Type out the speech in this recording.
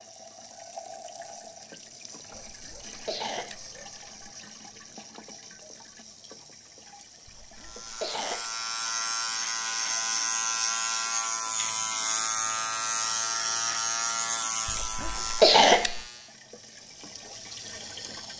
(no speech)